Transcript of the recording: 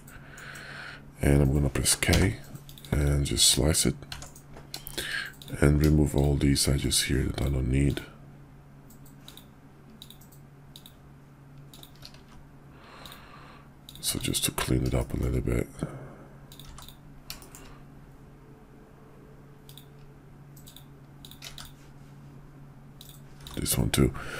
And I'm gonna press K and just slice it and remove all these edges here that I don't need. So just to clean it up a little bit. This one too.